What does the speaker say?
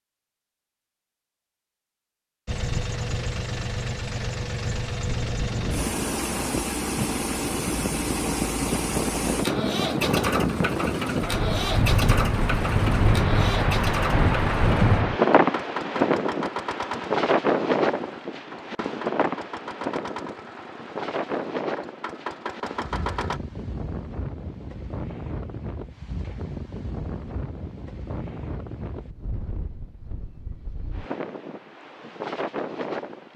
(no speech)